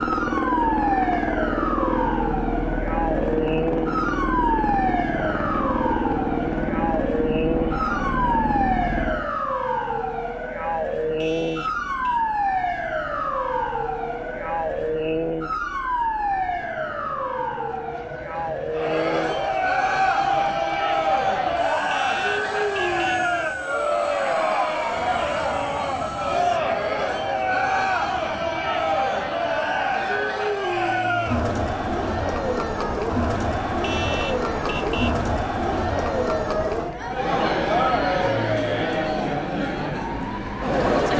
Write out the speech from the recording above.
(no speech)